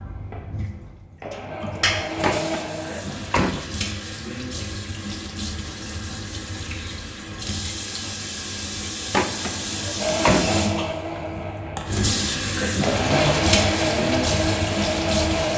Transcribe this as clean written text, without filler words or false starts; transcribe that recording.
(no speech)